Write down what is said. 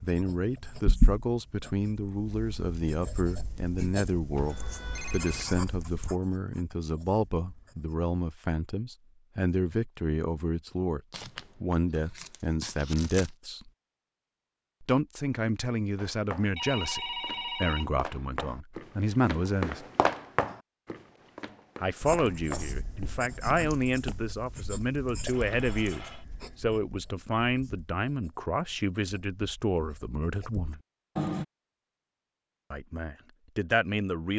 They narrate the struggles between the rulers of the upper and the netherworld, the descent of the former into Xibalba, the realm of phantoms, and their victory over its lords. 1 death and 7 deaths. "Don't think I'm telling you this out of mere jealousy," Aaron Grafton went on, and his manner was earnest. "I followed you here. In fact, I only entered this office a minute or two ahead of you. So it was to find the diamond cross you visited the store of the murdered woman." Right man. Did that mean the real